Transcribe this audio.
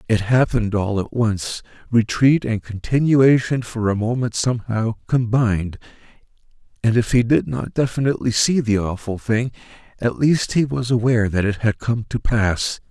It happened all at once. Retreat and continuation for a moment somehow combined. And if he did not definitely see the awful thing, at least he was aware that it had come to pass.